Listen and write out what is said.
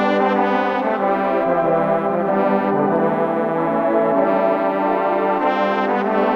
(no speech)